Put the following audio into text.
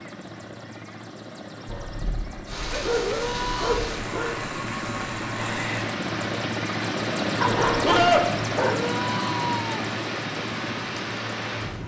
(no speech)